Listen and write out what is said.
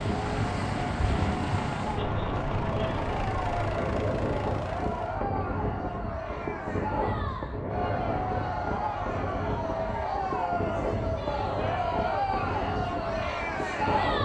(no speech)